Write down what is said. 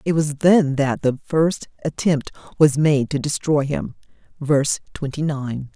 It was then that the first attempt was made to destroy him. Verse 29.